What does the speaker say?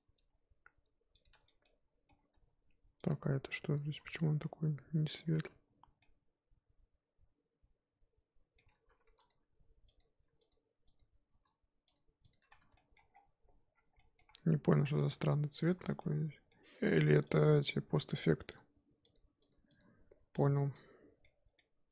Так, а это что здесь? Почему он такой не светлый? Не понял, что за странный цвет такой. Или это эти постэффекты? Понял.